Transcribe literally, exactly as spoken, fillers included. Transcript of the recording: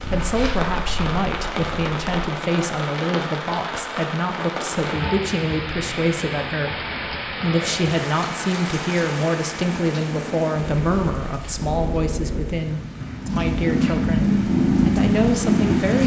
And so perhaps she might, if the enchanted face on the lid of the box had not looked so bewitchingly persuasive at her, and if she had not seemed to hear, more distinctly than before, the murmur of small voices within. "My dear children, and I know something very